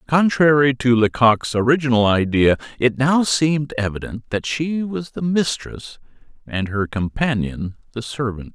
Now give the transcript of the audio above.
Contrary to Lecoq's original idea, it now seemed evident that she was the mistress and her companion the servant.